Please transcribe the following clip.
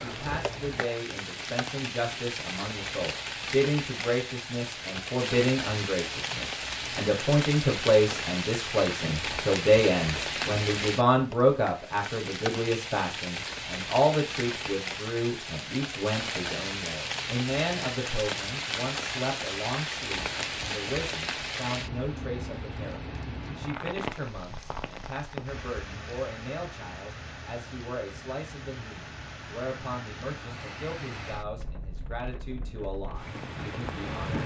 He passed the day in dispensing justice among his folk, bidding to graciousness and forbidding ungraciousness, and appointing to place and displacing till day ends, when the divan broke up after the goodliest fashion, and all the troops withdrew, and each went his own way. A man of the pilgrims once slept a long sleep, and awaking, found no trace of the terror. She finished her months, and casting her burden, bore a male child, as he were a slice of the meat, whereupon the merchant fulfilled his vows in his gratitude to Allah, to whom be honor